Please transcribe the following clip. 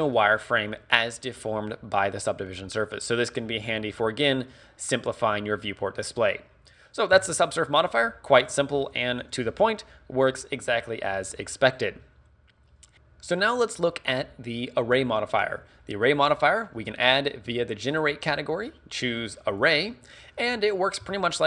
wireframe as deformed by the subdivision surface. So this can be handy for, again, simplifying your viewport display. So that's the subsurf modifier, quite simple and to the point, works exactly as expected. So now let's look at the array modifier. The array modifier we can add via the generate category, choose array, and it works pretty much like